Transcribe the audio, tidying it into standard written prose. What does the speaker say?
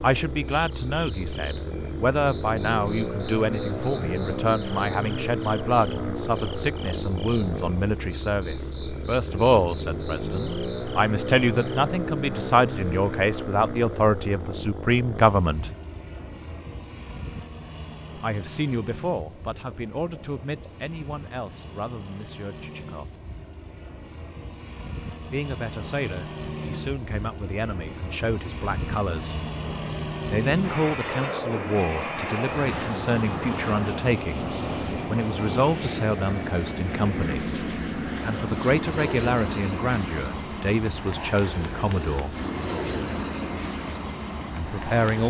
"I should be glad to know," he said, "whether by now you can do anything for me in return for my having shed my blood and suffered sickness and wounds on military service." "First of all," said the President, "I must tell you that nothing can be decided in your case without the authority of the Supreme Government." "I have seen you before, but have been ordered to admit anyone else rather than Monsieur Chichikov." Being a better sailor, he soon came up with the enemy and showed his black colours. They then called a council of war to deliberate concerning future undertakings, when it was resolved to sail down the coast in companies, and for the greater regularity and grandeur Davis was chosen Commodore, and preparing